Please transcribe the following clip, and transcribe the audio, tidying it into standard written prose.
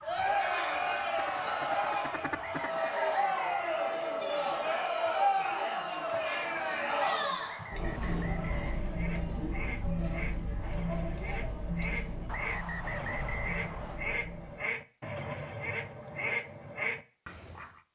(no speech)